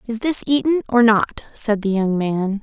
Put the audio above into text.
"Is this eaten or not?" said the young man.